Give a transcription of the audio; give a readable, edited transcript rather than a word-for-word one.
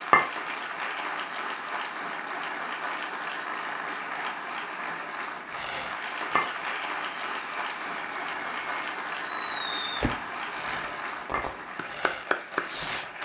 (no speech)